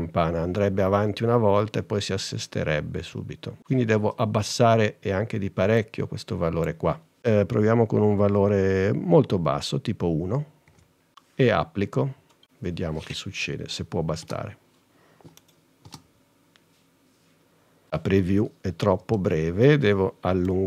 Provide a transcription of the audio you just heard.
campana, andrebbe avanti una volta e poi si assesterebbe subito. Quindi devo abbassare e anche di parecchio questo valore qua. Proviamo con un valore molto basso, tipo 1, e applico. Vediamo che succede, se può bastare. La preview è troppo breve, devo allungare